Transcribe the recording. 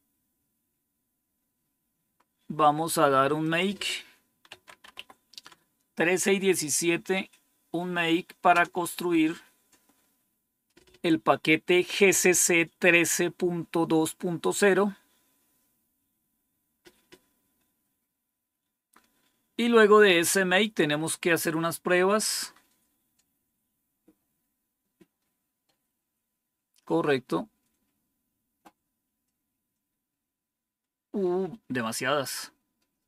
Vamos a dar un make 13 y 17, un make para construir el paquete GCC 13.2.0 y luego de ese make tenemos que hacer unas pruebas. Correcto. Demasiadas.